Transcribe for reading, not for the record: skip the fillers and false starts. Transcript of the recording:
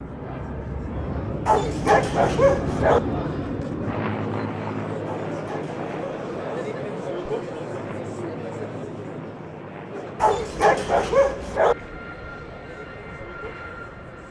(no speech)